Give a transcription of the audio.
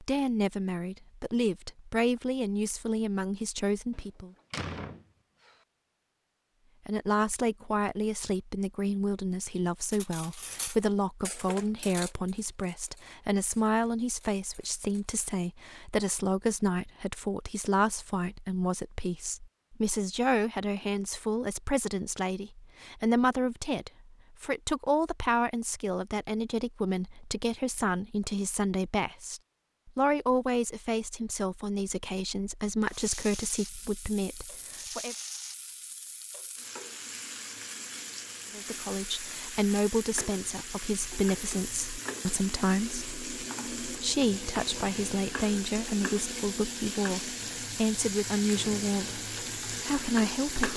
Dan never married, but lived bravely and usefully among his chosen people, and at last lay quietly asleep in the green wilderness he loved so well, with a lock of golden hair upon his breast, and a smile on his face which seemed to say that a slogger's knight had fought his last fight and was at peace. Mrs. Joe had her hands full as President's lady, and the mother of Ted, for it took all the power and skill of that energetic woman to get her son into his Sunday best. Laurie always effaced himself on these occasions as much as courtesy would permit, for of the college and noble dispenser of his beneficence. And sometimes she, touched by his late danger and the wistful look he wore, answered with unusual warmth, "How can I help it?